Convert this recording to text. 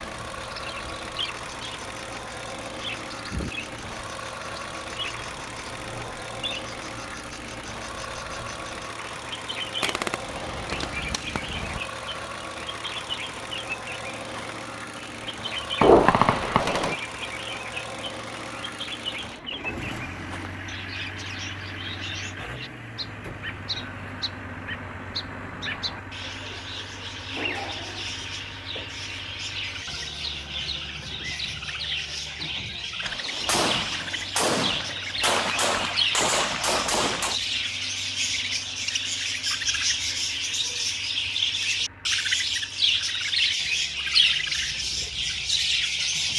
(no speech)